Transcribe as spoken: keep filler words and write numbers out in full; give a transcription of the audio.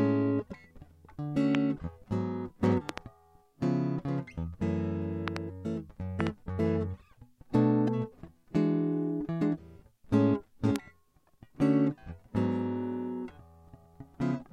(no speech)